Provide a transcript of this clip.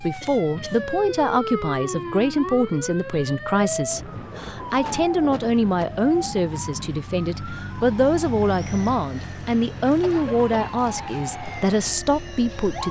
Before, the point I occupy is of great importance in the present crisis. I tender not only my own services to defend it, but those of all I command, and the only reward I ask is that a stop be put to